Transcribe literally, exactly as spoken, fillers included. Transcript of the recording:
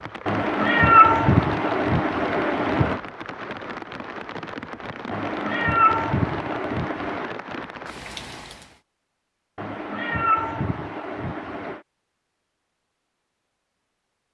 (no speech)